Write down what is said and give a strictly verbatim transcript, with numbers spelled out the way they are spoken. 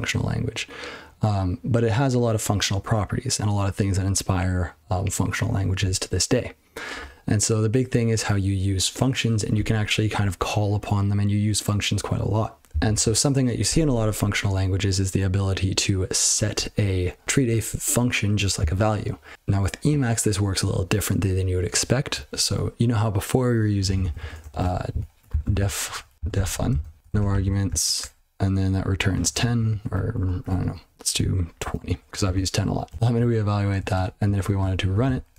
functional language. Um, but it has a lot of functional properties and a lot of things that inspire um, functional languages to this day. And so the big thing is how you use functions, and you can actually kind of call upon them, and you use functions quite a lot. And so something that you see in a lot of functional languages is the ability to set a, treat a function just like a value. Now with Emacs, this works a little differently than you would expect. So you know how before we were using uh, def, def fun, no arguments, and then that returns ten, or I don't know, let's do twenty, because I've used ten a lot. How many we evaluate that? And then if we wanted to run it,